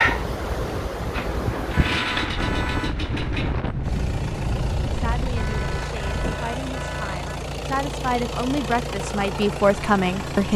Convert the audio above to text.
Sadly, Anita is biding his time, satisfied if only breakfast might be forthcoming for him.